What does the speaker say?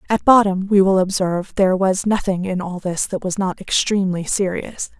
At bottom, we will observe there was nothing in all this that was not extremely serious.